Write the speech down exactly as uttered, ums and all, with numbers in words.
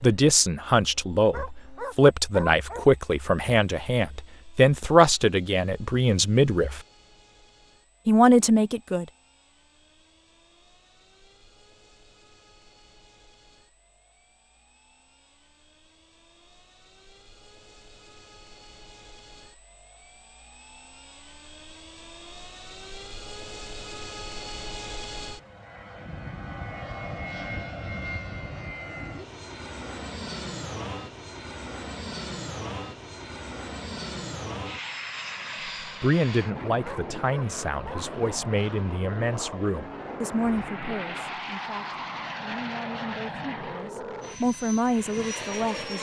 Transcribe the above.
The Disan hunched low, flipped the knife quickly from hand to hand, then thrust it again at Brienne's midriff. He wanted to make it good. Brienne didn't like the tiny sound his voice made in the immense room. This morning for Paris. In fact, I may not even go through Paris. Montfermeil is a little to the left.